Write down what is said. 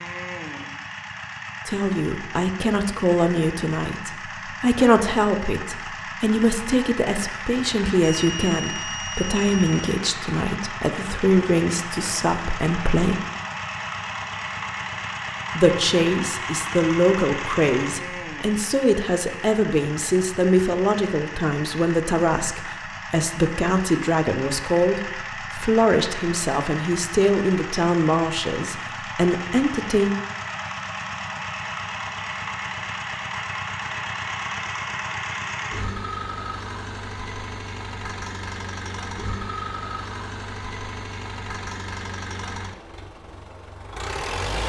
Tell you I cannot call on you tonight. I cannot help it, and you must take it as patiently as you can, but I am engaged tonight at the 3 Rings to sup and play. The chase is the local craze, and so it has ever been since the mythological times when the Tarasque, as the county dragon was called, flourished himself and his tail in the town marshes, and entertained